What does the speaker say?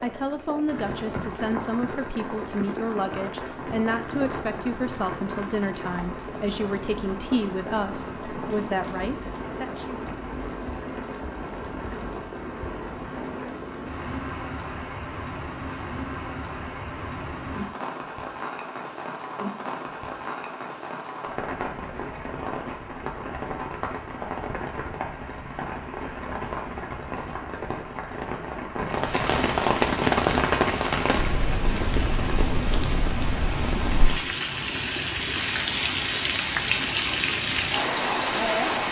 I telephoned the Duchess to send some of her people to meet your luggage, and not to expect you herself until dinner time, as you were taking tea with us. Was that right?" "That's right."